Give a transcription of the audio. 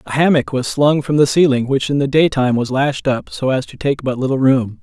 A hammock was slung from the ceiling, which in the daytime was lashed up so as to take but little room.